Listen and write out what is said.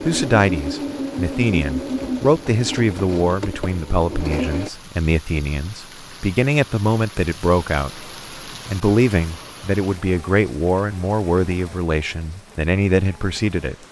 Thucydides, an Athenian, wrote the history of the war between the Peloponnesians and the Athenians, beginning at the moment that it broke out, and believing that it would be a great war and more worthy of relation than any that had preceded it.